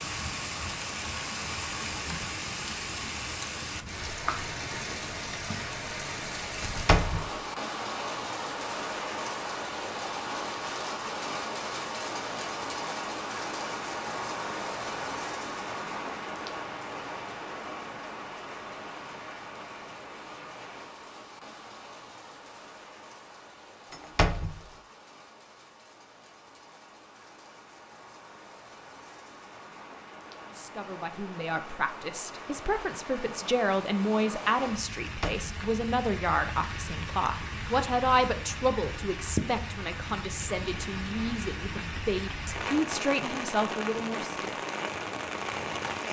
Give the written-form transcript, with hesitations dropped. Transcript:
Discover by whom they are practiced. His preference for Fitzgerald and Moy's Adam Street place was another yard off the same cloth. What had I but trouble to expect when I condescended to reason with a bait? He would straighten himself a little more stiffly.